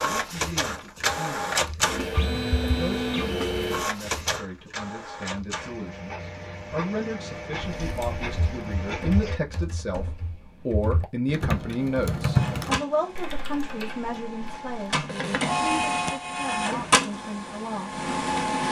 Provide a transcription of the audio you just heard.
It is necessary to understand its allusions are rendered sufficiently obvious to the reader in the text itself or in the accompanying notes. While the wealth of the country is measured in slaves, the law.